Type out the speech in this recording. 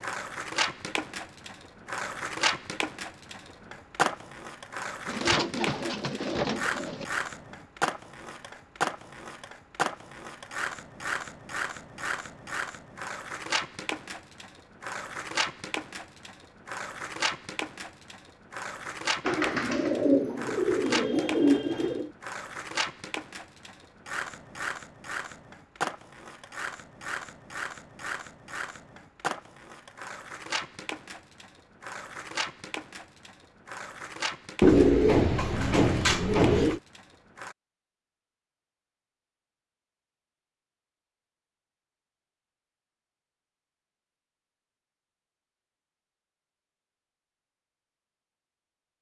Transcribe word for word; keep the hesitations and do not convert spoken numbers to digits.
(no speech)